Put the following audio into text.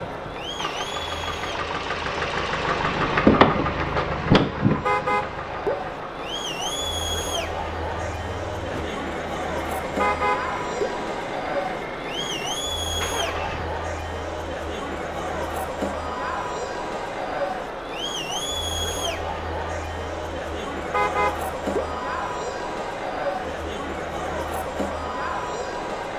(no speech)